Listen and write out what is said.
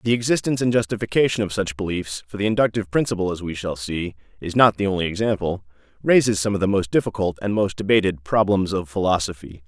The existence and justification of such beliefs, for the inductive principle, as we shall see, is not the only example, raises some of the most difficult and most debated problems of philosophy.